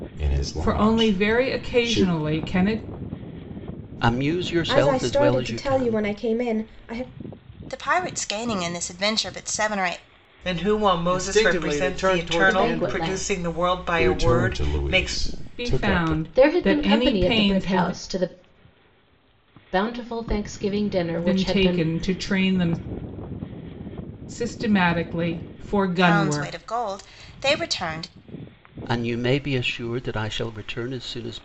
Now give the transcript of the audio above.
in his life. For only very occasionally can it amuse yourself as well as you can. As I started to tell you when I came in, I have... The pirates gaining in this adventure but 7 or 8... And who, while Moses represents the eternal, producing the world by a word, makes... Be found there had been company at the brick house to the bountiful Thanksgiving dinner which had been taken to train them systematically for gun work. Weight of gold, they returned. And you may be assured that I shall return as soon as